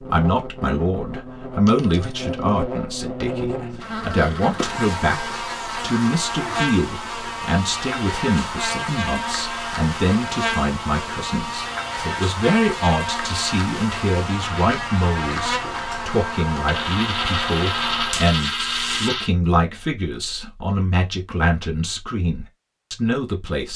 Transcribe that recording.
"I'm not, my lord. I'm only Richard Arden," said Dickie, "and I want to go back to Mr. Beale and stay with him for 7 months, and then to find my cousins." It was very odd to see and hear these white moles talking like real people and looking like figures on a magic lantern screen. To know the place